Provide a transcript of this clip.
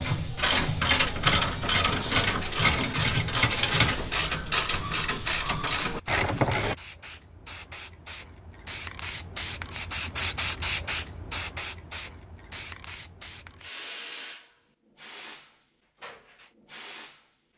(no speech)